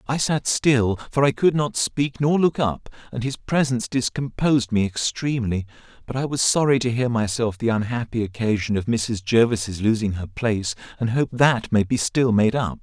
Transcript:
I sat still, for I could not speak nor look up, and his presence discomposed me extremely, but I was sorry to hear myself the unhappy occasion of Mrs. Jervis's losing her place, and hope that may be still made up.